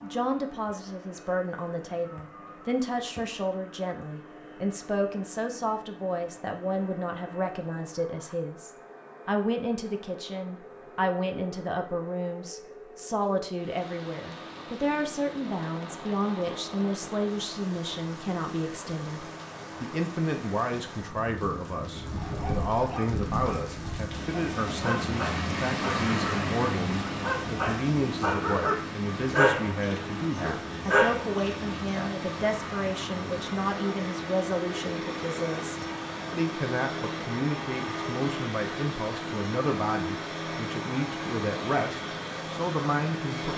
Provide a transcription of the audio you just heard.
John deposited his burden on the table, then touched her shoulder gently, and spoke in so soft a voice that one would not have recognized it as his. I went into the kitchen, I went into the upper rooms, solitude everywhere. But there are certain bounds beyond which the most slavish submission cannot be extended. The infinite wise contriver of us, and all things about us, hath fitted our senses, faculties, and organs to the conveniences of life, and the business we had to do here. I broke away from him with a desperation which not even his resolution could resist. The body cannot but communicate its motion by impulse to another body, which it meets with at rest, so the mind can put